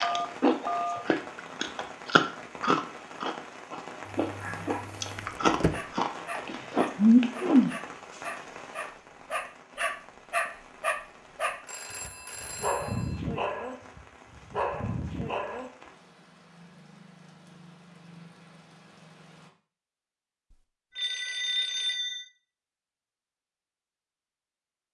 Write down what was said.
(no speech)